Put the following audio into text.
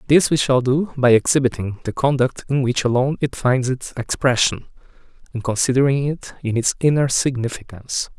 This we shall do by exhibiting the conduct in which alone it finds its expression, and considering it in its inner significance.